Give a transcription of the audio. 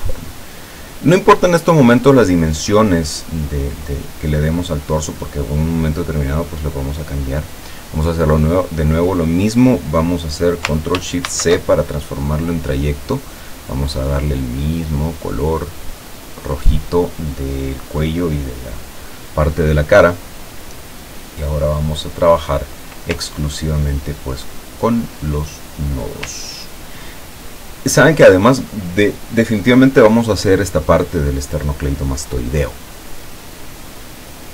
No importa en estos momentos las dimensiones que le demos al torso, porque en un momento determinado pues lo vamos a cambiar. Vamos a hacerlo de nuevo lo mismo. Vamos a hacer Control Shift C para transformarlo en trayecto. Vamos a darle el mismo color rojito del cuello y de la parte de la cara. Y ahora vamos a trabajar exclusivamente pues con los nodos. Saben que además definitivamente vamos a hacer esta parte del esternocleidomastoideo.